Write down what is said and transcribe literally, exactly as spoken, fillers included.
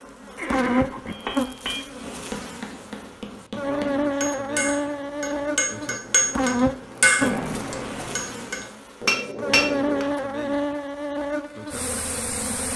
(no speech)